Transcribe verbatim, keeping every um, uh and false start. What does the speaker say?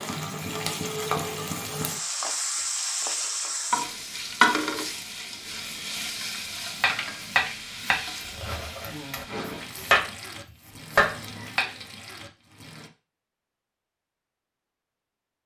(no speech)